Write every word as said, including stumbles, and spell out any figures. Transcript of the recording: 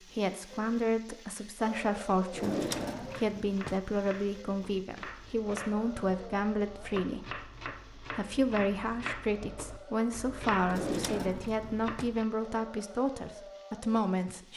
He had squandered a substantial fortune. He had been deplorably convivial. He was known to have gambled freely. A few very harsh critics went so far as to say that he had not even brought up his daughters. At moments,